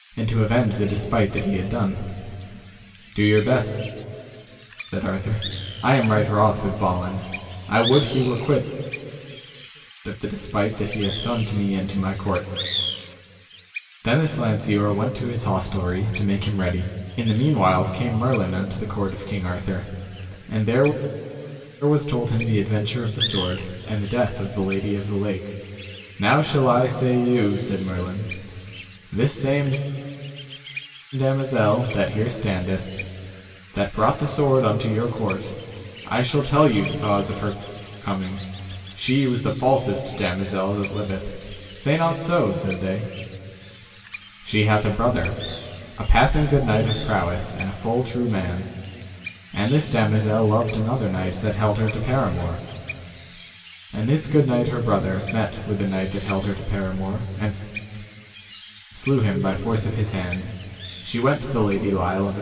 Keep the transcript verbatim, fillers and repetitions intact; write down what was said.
and to avenge the despite that he had done. "Do your best," said Arthur. "I am right wroth with Balin. I would he were quit of the despite that he hath done to me and to my court." Then this Lanceor went to his hostelry to make him ready. In the meanwhile came Merlin unto the court of King Arthur, and there was told him the adventure of the sword, and the death of the Lady of the Lake. "Now shall I say you," said Merlin, "this same damosel that here standeth, that brought the sword unto your court, I shall tell you the cause of her coming. She was the falsest damosel that liveth." "Say not so," said they. "She hath a brother, a passing good knight of prowess, and a full true man. And this damosel loved another knight that held her to paramour. And this good knight her brother met with the knight that held her to paramour, and slew him by force of his hands. She went to the Lady Lile of